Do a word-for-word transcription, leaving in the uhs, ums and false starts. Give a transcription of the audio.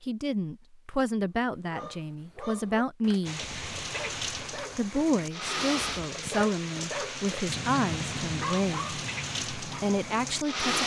He didn't. 'Twasn't about that, Jamie. 'Twas about me. The boy still spoke sullenly, with his eyes turned away. And it actually cuts a